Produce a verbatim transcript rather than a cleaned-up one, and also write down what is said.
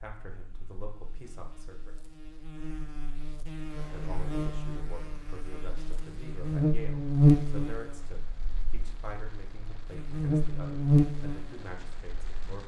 after him to the local peace officer for had already issued a warrant for the arrest of the Negro at Yale. So there it stood, each fighter making complaint against the other, and the two magistrates ignored